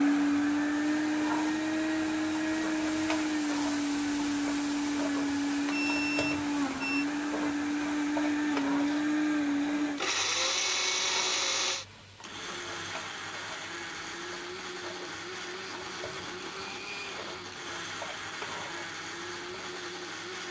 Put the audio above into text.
(no speech)